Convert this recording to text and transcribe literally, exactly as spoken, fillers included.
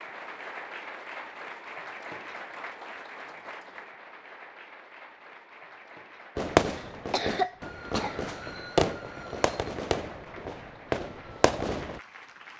(no speech)